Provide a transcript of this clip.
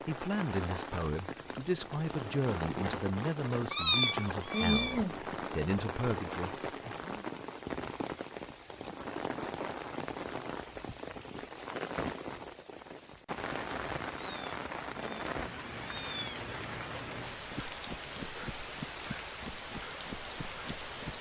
He planned in his poem to describe a journey into the nethermost regions of hell, then into purgatory.